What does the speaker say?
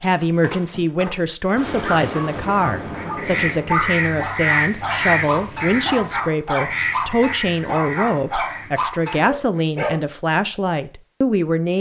Have emergency winter storm supplies in the car, such as a container of sand, shovel, windshield scraper, tow chain or rope, extra gasoline, and a flashlight. We were